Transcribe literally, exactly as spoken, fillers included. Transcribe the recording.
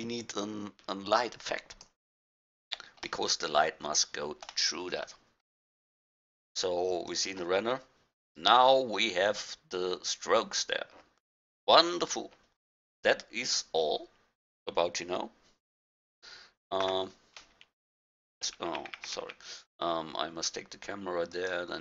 we need an, a light effect, because the light must go through that. So we see the render. Now we have the strokes there. Wonderful. That is all about Genou. Um, oh, sorry. Um, I must take the camera there. Then